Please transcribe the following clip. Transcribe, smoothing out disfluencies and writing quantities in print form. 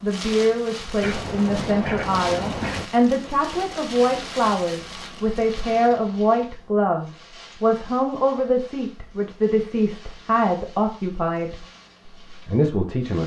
The bier was placed in the central aisle, and the chaplet of white flowers, with a pair of white gloves, was hung over the seat which the deceased had occupied. And this will teach him a